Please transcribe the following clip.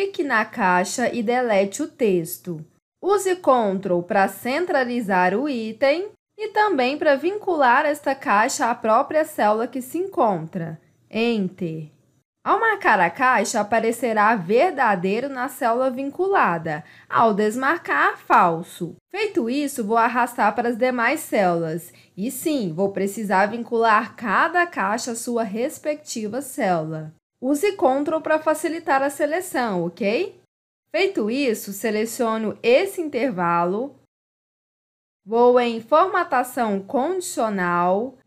Clique na caixa e delete o texto. Use Ctrl para centralizar o item e também para vincular esta caixa à própria célula que se encontra. Enter. Ao marcar a caixa, aparecerá verdadeiro na célula vinculada. Ao desmarcar, falso. Feito isso, vou arrastar para as demais células. E sim, vou precisar vincular cada caixa à sua respectiva célula. Use Ctrl para facilitar a seleção, ok? Feito isso, seleciono esse intervalo. Vou em Formatação Condicional